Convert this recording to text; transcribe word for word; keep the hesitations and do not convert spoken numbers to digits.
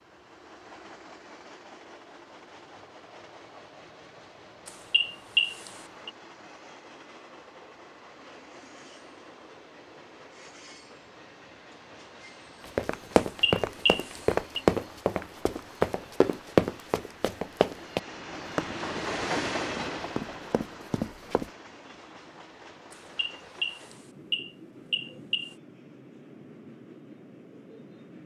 (no speech)